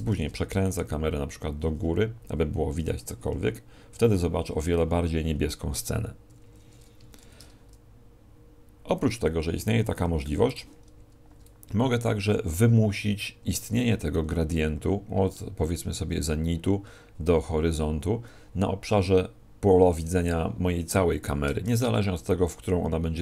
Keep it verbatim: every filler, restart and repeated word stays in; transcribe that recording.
Później przekręcę kamerę na przykład do góry, aby było widać cokolwiek. Wtedy zobaczę o wiele bardziej niebieską scenę. Oprócz tego, że istnieje taka możliwość, mogę także wymusić istnienie tego gradientu od, powiedzmy sobie, zenitu do horyzontu na obszarze pola widzenia mojej całej kamery, niezależnie od tego, w którą ona będzie